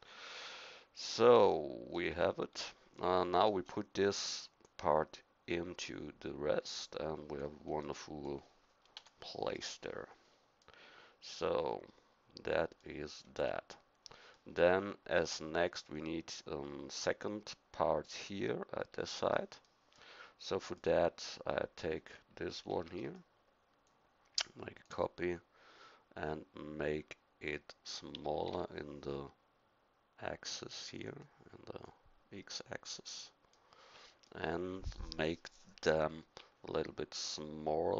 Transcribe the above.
So we have it. Now we put this part into the rest, and we have a wonderful place there. So that is that. Then as next we need second part here at this side. So for that I take this one here, make a copy and make it smaller in the axis here, in the x-axis, and make them a little bit smaller